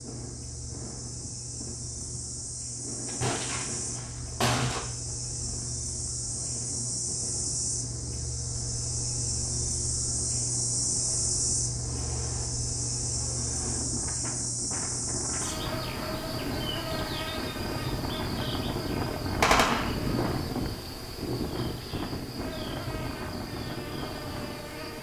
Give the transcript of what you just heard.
(no speech)